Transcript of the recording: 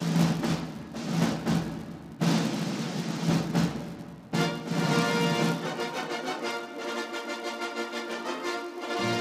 (no speech)